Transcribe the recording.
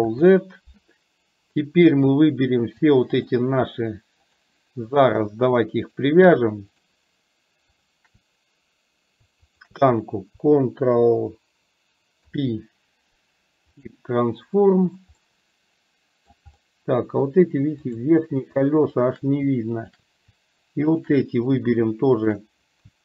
Z. Теперь мы выберем все вот эти наши зараз. Давайте их привяжем. Танку Ctrl-P и Transform. Так, а вот эти, видите, верхние колеса аж не видно. И вот эти выберем тоже